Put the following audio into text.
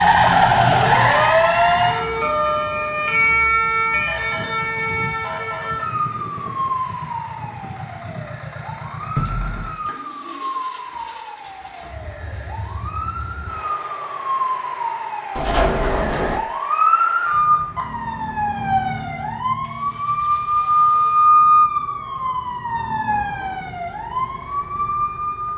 (no speech)